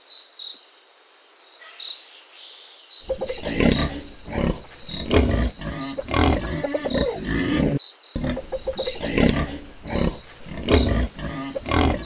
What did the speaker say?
(no speech)